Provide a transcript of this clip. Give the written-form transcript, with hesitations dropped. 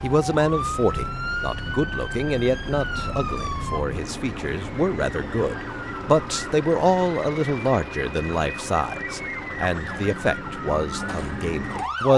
He was a man of 40, not good-looking and yet not ugly, for his features were rather good, but they were all a little larger than life size, and the effect was ungainly.